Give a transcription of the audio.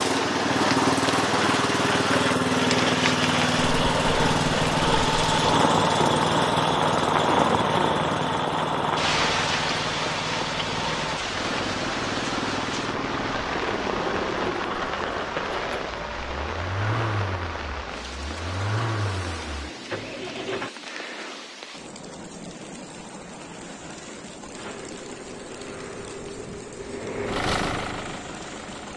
(no speech)